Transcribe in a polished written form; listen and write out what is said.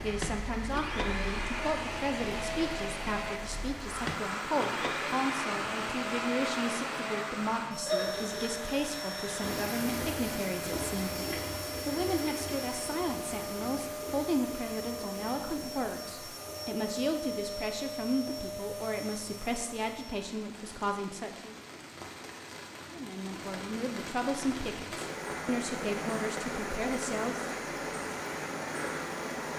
It is sometimes awkward in me to quote the President's speeches after the speeches have grown cold. Also, or to vigorously support democracy is distasteful to some government dignitaries, it seems. The women have stood as silent sentinels, holding the President's own eloquent words. It must yield to this pressure from the people, or it must suppress the agitation which was causing such amendment or remove the troublesome pickets. Governors who gave orders to prepare the cells